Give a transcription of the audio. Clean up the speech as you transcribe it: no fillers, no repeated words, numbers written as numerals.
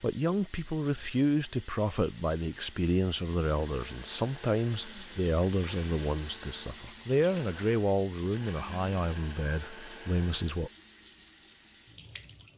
But young people refuse to profit by the experience of their elders, and sometimes the elders are the ones to suffer. There, in a grey-walled room with a high iron bed, lay Mrs. Watson.